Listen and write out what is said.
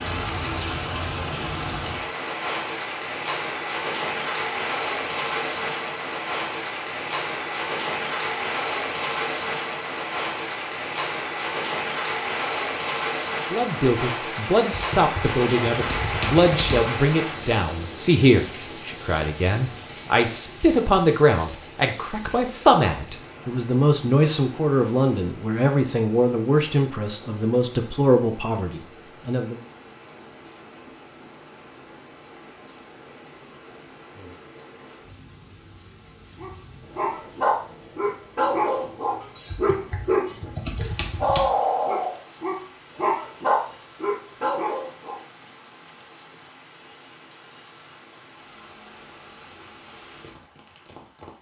Blood, stop the building of it. Bloodshed, bring it down. See here, she cried again. I spit upon the ground and crack my thumb at it. It was the most noisome quarter of London, where everything wore the worst impress of the most deplorable poverty, and of the...